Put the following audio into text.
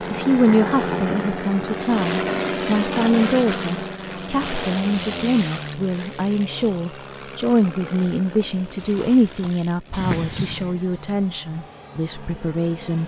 If you and your husband have come to town, my son and daughter, Captain and Mrs. Lennox, will, I am sure, join with me in wishing to do anything in our power to show you attention. This preparation